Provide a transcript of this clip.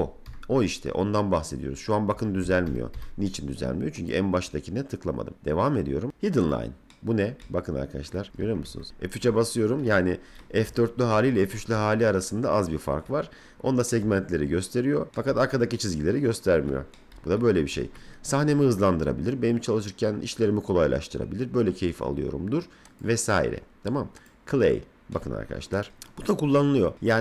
O işte ondan bahsediyoruz. Şu an bakın düzelmiyor. Niçin düzelmiyor? Çünkü en baştakine tıklamadım. Devam ediyorum. Hidden line. Bu ne? Bakın arkadaşlar görüyor musunuz? F3'e basıyorum. Yani F4'lü haliyle F3'lü hali arasında az bir fark var. Onda segmentleri gösteriyor. Fakat arkadaki çizgileri göstermiyor. Bu da böyle bir şey. Sahnemi hızlandırabilir. Benim çalışırken işlerimi kolaylaştırabilir. Böyle keyif alıyorumdur. Vesaire. Tamam. Clay. Bakın arkadaşlar. Bu da kullanılıyor. Yani